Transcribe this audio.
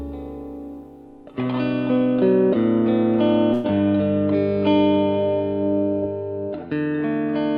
(no speech)